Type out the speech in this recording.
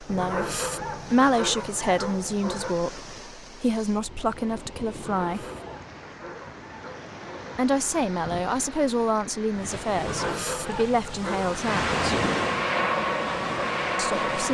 No. Mallow shook his head and resumed his walk. He has not pluck enough to kill a fly. And I say, Mallow, I suppose all Aunt Selena's affairs would be left in Hale Town. Stop.